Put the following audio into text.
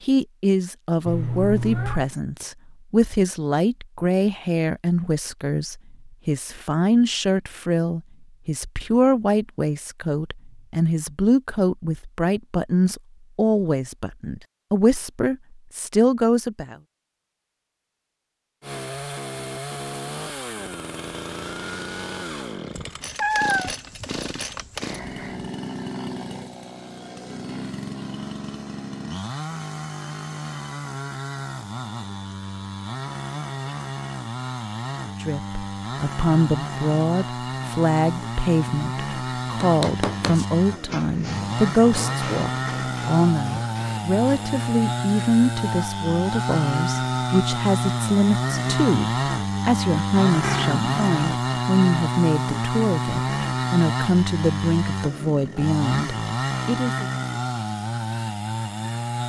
He is of a worthy presence, with his light gray hair and whiskers, his fine shirt frill, his pure white waistcoat, and his blue coat with bright buttons always buttoned. A whisper still goes about. Drip upon the broad, flagged pavement, called from old time the Ghost's Walk, all night, relatively even to this world of ours, which has its limits too, as your Highness shall find when you have made the tour of it, and are come to the brink of the void beyond. It is